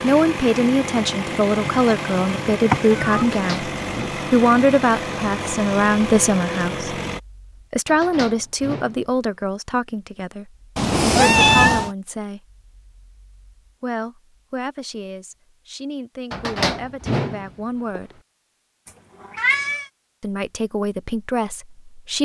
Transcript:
No one paid any attention to the little colored girl in the faded blue cotton gown, who wandered about the paths and around the summer house. Estrella noticed two of the older girls talking together, and heard the taller one say, "Well, whoever she is, she needn't think we will ever take back one word. And might take away the pink dress.